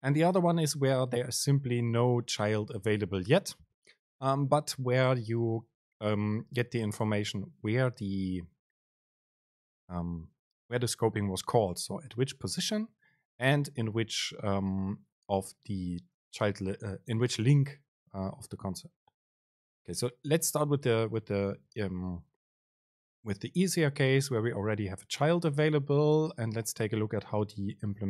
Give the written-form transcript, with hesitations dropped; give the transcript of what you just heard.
And the other one is where there is simply no child available yet, but where you get the information where the scoping was called, so at which position and in which of the child in which link of the concept. Okay, so let's start with the easier case where we already have a child available, and let's take a look at how the implementation